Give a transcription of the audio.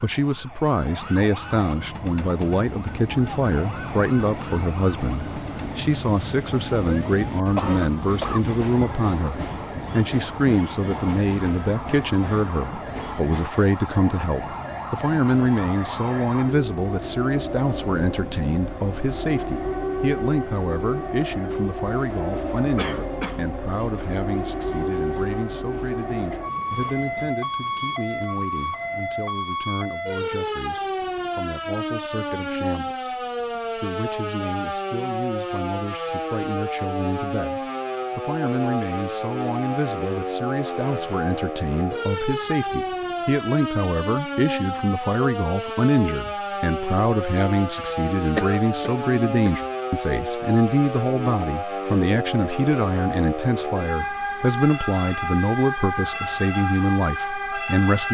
But she was surprised, nay astonished, when by the light of the kitchen fire, brightened up for her husband, she saw 6 or 7 great armed men burst into the room upon her, and she screamed so that the maid in the back kitchen heard her, but was afraid to come to help. The fireman remained so long invisible that serious doubts were entertained of his safety. He at length, however, issued from the fiery gulf uninjured, and proud of having succeeded in braving so great a danger. It had been intended to keep me in waiting until the return of Lord Jeffreys from that awful circuit of shambles, through which his name is still used by mothers to frighten their children into bed. The fireman remained so long invisible that serious doubts were entertained of his safety. He at length, however, issued from the fiery gulf uninjured, and proud of having succeeded in braving so great a danger. The face, and indeed the whole body, from the action of heated iron and intense fire, has been applied to the nobler purpose of saving human life and rescuing